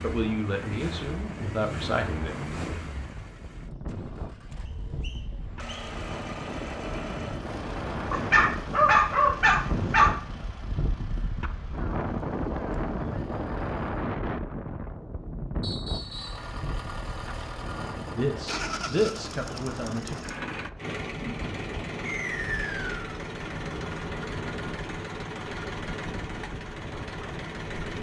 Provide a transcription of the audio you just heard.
But will you let me assume without reciting them? This coupled with our material.